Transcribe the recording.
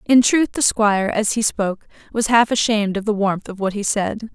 In truth the squire, as he spoke, was half ashamed of the warmth of what he said.